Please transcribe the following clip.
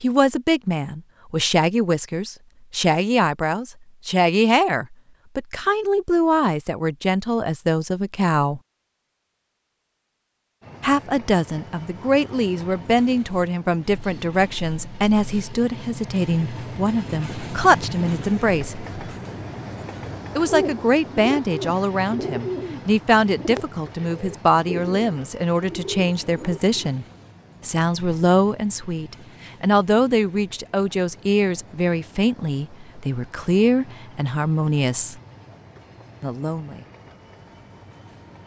He was a big man, with shaggy whiskers, shaggy eyebrows, shaggy hair, but kindly blue eyes that were gentle as those of a cow. Half a dozen of the great leaves were bending toward him from different directions, and as he stood hesitating, one of them clutched him in its embrace. It was like a great bandage all around him, and he found it difficult to move his body or limbs in order to change their position. Sounds were low and sweet, and although they reached Ojo's ears very faintly, they were clear and harmonious. The lonely.